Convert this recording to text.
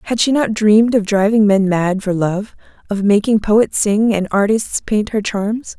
Had she not dreamed of driving men mad for love, of making poets sing and artists paint her charms?